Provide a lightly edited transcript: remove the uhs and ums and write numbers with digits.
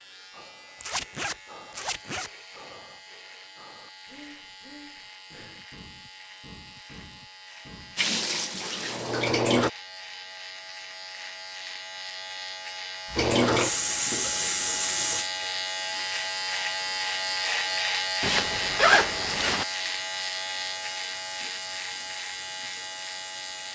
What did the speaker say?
(no speech)